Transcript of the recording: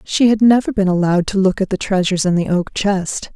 She had never been allowed to look at the treasures in the oak chest,